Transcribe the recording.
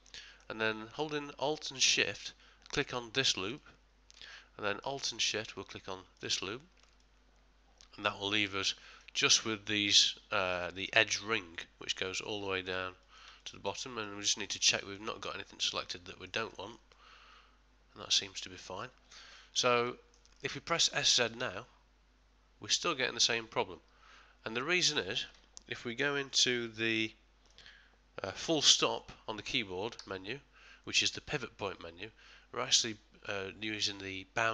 and then holding Alt and Shift, click on this loop, and then Alt and Shift will click on this loop, and that will leave us just with these the edge ring, which goes all the way down to the bottom, and we just need to check we've not got anything selected that we don't want, and that seems to be fine. So if we press SZ now, we're still getting the same problem, and the reason is, if we go into the full stop on the keyboard menu, which is the pivot point menu, we're actually using the bound